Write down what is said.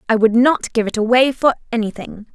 I would not give it away for anything.